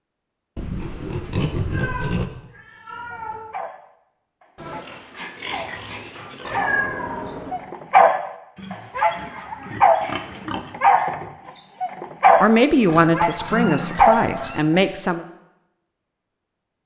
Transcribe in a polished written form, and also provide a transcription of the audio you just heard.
Or maybe you wanted to spring a surprise and make some